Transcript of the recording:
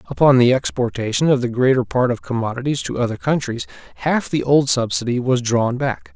Upon the exportation of the greater part of commodities to other countries, half the old subsidy was drawn back.